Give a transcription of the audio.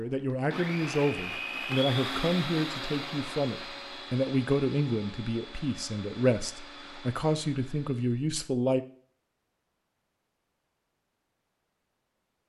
that your agony is over, and that I have come here to take you from it, and that we go to England to be at peace and at rest. I cause you to think of your useful life